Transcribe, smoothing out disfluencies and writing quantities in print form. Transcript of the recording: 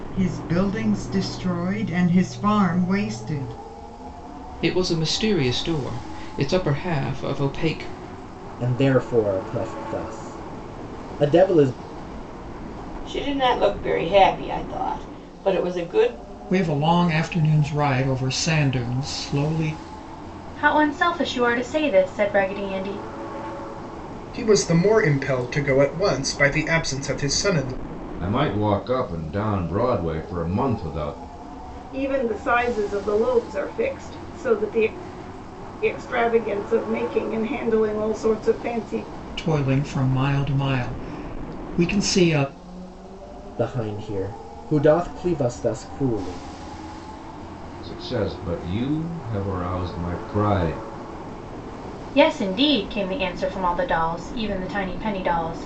his buildings destroyed and his farm wasted. It was a mysterious door, its upper half of opaque, and therefore cleft thus. A devil is... She did not look very happy, I thought, but it was a good... We have a long afternoon's ride over sand dunes, slowly... How unselfish you are to say this, said Raggedy Andy. He was the more impelled to go at once by the absence of his son-in-law. I might walk up and down Broadway for a month without... Even the sizes of the loaves are fixed, so that the extravagance of making and handling all sorts of fancy... Toiling from mile to mile. We can see a... behind here, who doth cleave us thus cruelly. Success, but you have aroused my pride. Yes, indeed, came the answer from all the dolls, even the tiny penny dolls.